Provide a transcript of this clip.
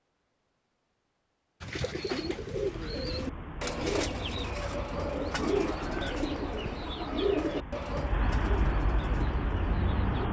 (no speech)